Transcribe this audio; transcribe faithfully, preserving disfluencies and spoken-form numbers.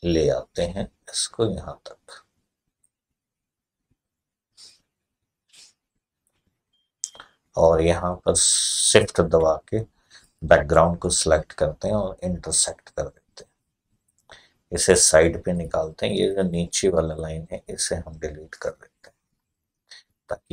ले आते हैं इसको यहां तक। और यहाँ पर शिफ्ट दबा के बैकग्राउंड को सिलेक्ट करते हैं और इंटरसेक्ट कर देते हैं। इसे साइड पे निकालते हैं। ये जो नीचे वाला लाइन है इसे हम डिलीट कर देते हैं ताकि